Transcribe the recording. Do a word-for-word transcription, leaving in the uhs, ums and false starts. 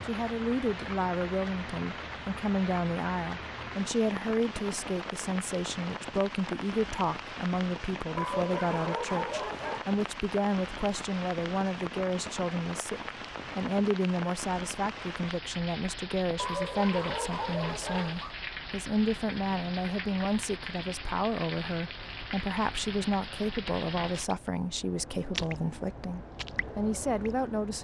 She had eluded Lyra Wilmington in coming down the aisle, and she had hurried to escape the sensation which broke into eager talk among the people before they got out of church, and which began with question whether one of the Garish children was sick, and ended in the more satisfactory conviction that Mister Garish was offended at something in the sermon. His indifferent manner may have been one secret of his power over her, and perhaps she was not capable of all the suffering she was capable of inflicting. And he said, without noticing